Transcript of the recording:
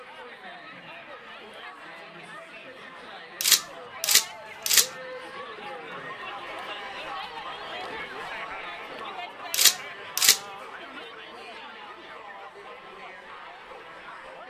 (no speech)